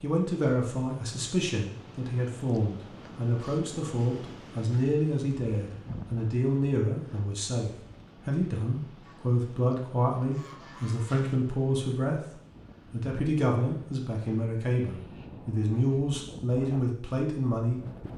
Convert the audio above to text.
He went to verify a suspicion that he had formed and approached the fort as nearly as he dared, and a deal nearer and was safe. "Have you done?" quoth Blood quietly, as the Frenchman paused for breath. The Deputy Governor was back in Maracaibo, with his mules laden with plate and money,